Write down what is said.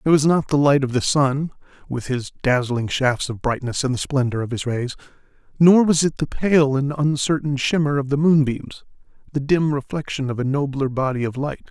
It was not the light of the sun, with his dazzling shafts of brightness and the splendor of his rays, nor was it the pale and uncertain shimmer of the moonbeams, the dim reflection of a nobler body of light.